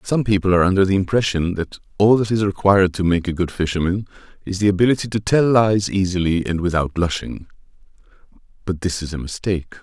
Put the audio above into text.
Some people are under the impression that all that is required to make a good fisherman is the ability to tell lies easily and without blushing. But this is a mistake.